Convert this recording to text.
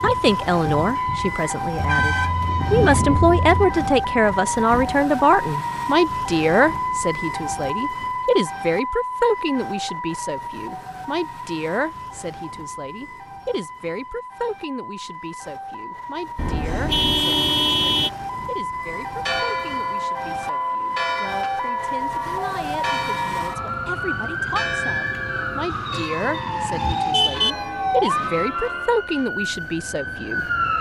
I think, Eleanor, she presently added, we must employ Edward to take care of us in our return to Barton. My dear, said he to his lady, it is very provoking that we should be so few. My dear, said he to his lady, it is very provoking that we should be so few. My dear, said he to his lady, it is very provoking that we should be so few. Don't pretend to deny it, because you know it's what everybody talks of. My dear, said he to his lady, it is very provoking that we should be so few.